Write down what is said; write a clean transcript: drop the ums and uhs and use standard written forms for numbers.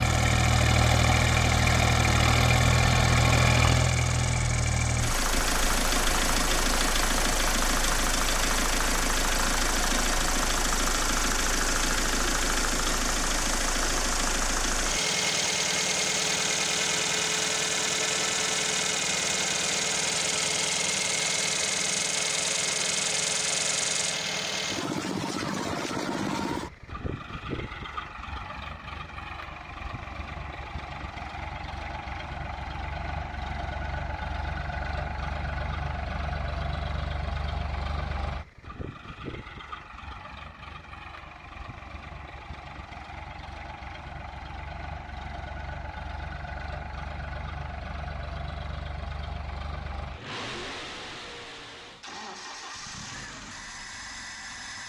(no speech)